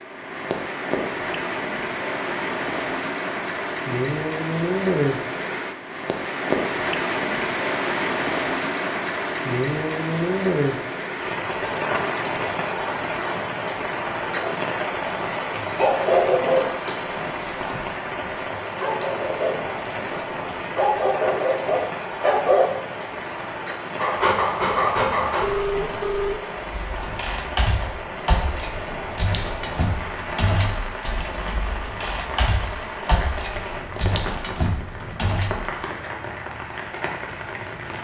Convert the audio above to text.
(no speech)